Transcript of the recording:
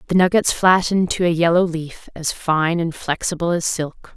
The nuggets flatten to a yellow leaf as fine and flexible as silk.